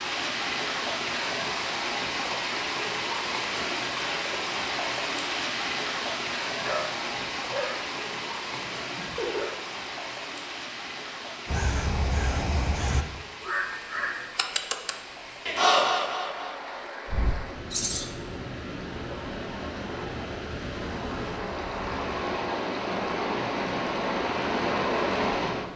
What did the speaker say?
(no speech)